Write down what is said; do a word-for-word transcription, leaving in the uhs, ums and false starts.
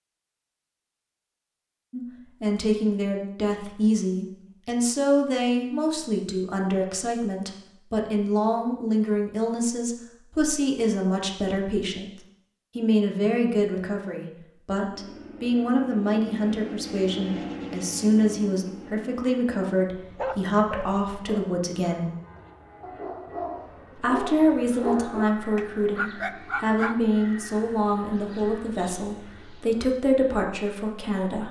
and taking their death easy, and so they mostly do under excitement, but in long, lingering illnesses, Pussy is a much better patient. He made a very good recovery, but, being one of the mighty hunter persuasion, as soon as he was perfectly recovered, he hopped off to the woods again. After a reasonable time for recruiting, having been so long in the hold of the vessel, they took their departure for Canada.